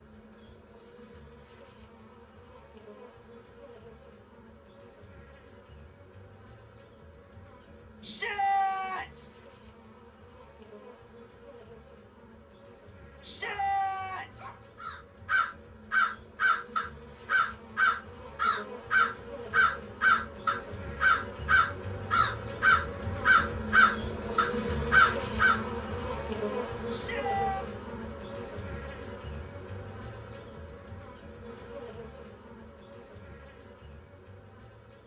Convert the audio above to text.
Shit! Shit!